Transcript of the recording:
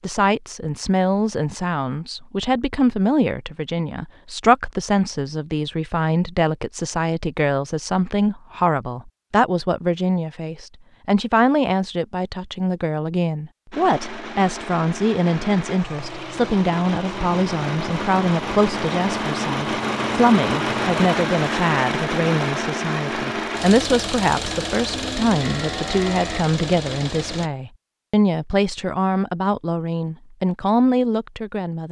The sights and smells and sounds, which had become familiar to Virginia, struck the senses of these refined, delicate society girls as something horrible. That was what Virginia faced, and she finally answered it by touching the girl again. "What?" asked Phronsie in intense interest, slipping down out of Polly's arms and crowding up close to Jasper's side. Flumming had never been a fad with Raymond's society, and this was perhaps the first time that the two had come together in this way. Virginia placed her arm about Laurine and calmly looked her grandmother